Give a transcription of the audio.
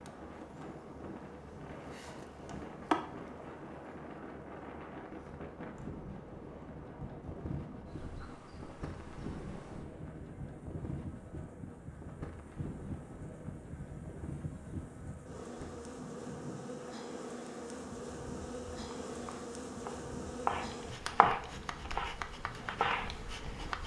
(no speech)